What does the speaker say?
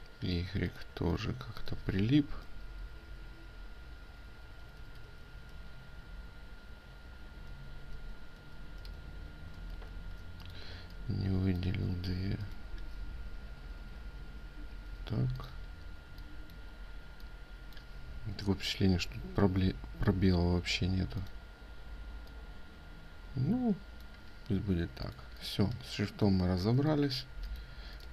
Y тоже как-то прилип. Не выделил 2. Так. Такое впечатление, что пробела вообще нету. Ну, пусть будет так. Все, с шрифтом мы разобрались.